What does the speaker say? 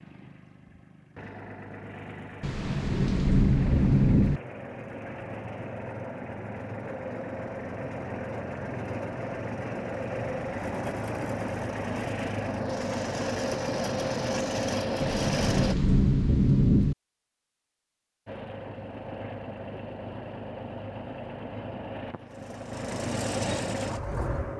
(no speech)